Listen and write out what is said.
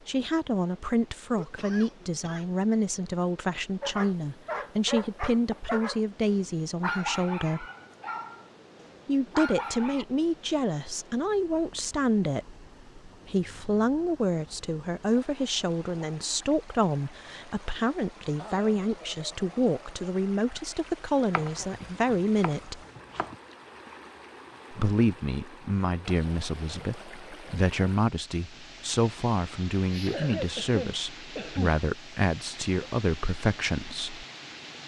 She had on a print frock of a neat design reminiscent of old-fashioned china, and she had pinned a posy of daisies on her shoulder. "You did it to make me jealous, and I won't stand it." He flung the words to her over his shoulder and then stalked on, apparently very anxious to walk to the remotest of the colonies that very minute. "Believe me, my dear Miss Elizabeth, that your modesty, so far from doing you any disservice, rather adds to your other perfections."